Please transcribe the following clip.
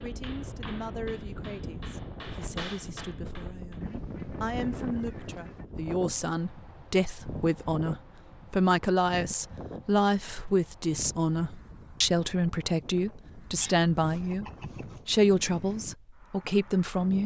"Greetings to the mother of Eucrates," he said as he stood before Ione. "I am from Leuctra, for your son, death with honour; for my Callias, life with dishonour. To shelter and protect you, to stand by you, share your troubles, or keep them from you.